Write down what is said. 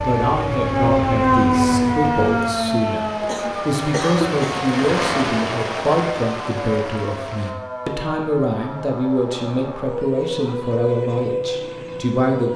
Barak had not had these scruples sooner. His because her curiosity had quite got the better of me. The time arrived that we were to make preparation for our voyage, to buy the